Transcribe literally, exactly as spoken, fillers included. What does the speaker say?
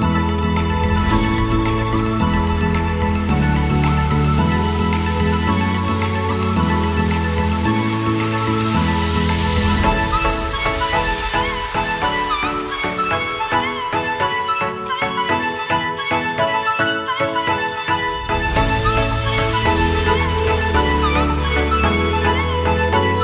(no speech)